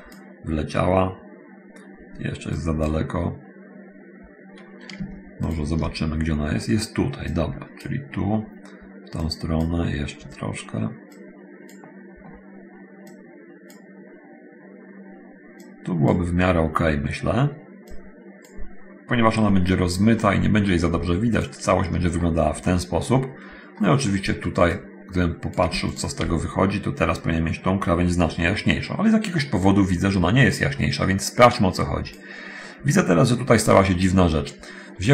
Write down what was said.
wleciała. Jeszcze jest za daleko. Może zobaczymy, gdzie ona jest. Jest tutaj, dobra, czyli tu, w tą stronę, jeszcze troszkę. Tu byłoby w miarę ok, myślę. Ponieważ ona będzie rozmyta i nie będzie jej za dobrze widać, to całość będzie wyglądała w ten sposób. No i oczywiście tutaj, gdybym popatrzył, co z tego wychodzi, to teraz powinien mieć tą krawędź znacznie jaśniejszą. Ale z jakiegoś powodu widzę, że ona nie jest jaśniejsza, więc sprawdźmy, o co chodzi. Widzę teraz, że tutaj stała się dziwna rzecz.